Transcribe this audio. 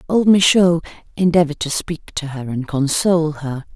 Old Michaud endeavoured to speak to her and console her.